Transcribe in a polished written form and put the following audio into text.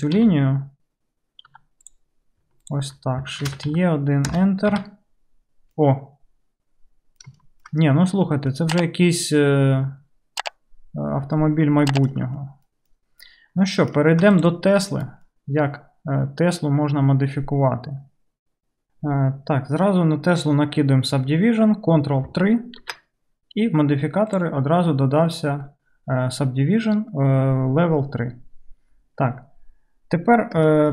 цю лінію. Ось так. Shift-E1, Enter. О! Ні, ну слухайте, це вже якийсь автомобіль майбутнього. Ну що, перейдемо до Тесли. Як Теслу можна модифікувати? Так, зразу на Теслу накидуємо Subdivision, Ctrl-3. І в модифікатори одразу додався Subdivision Level 3. Так, тепер